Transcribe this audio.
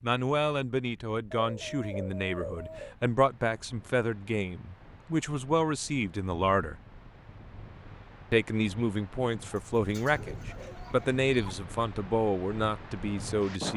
Manuel and Benito had gone shooting in the neighborhood and brought back some feathered game, which was well received in the larder. Taken these moving points for floating wreckage, but the natives of Fonteboa were not to be so deceived.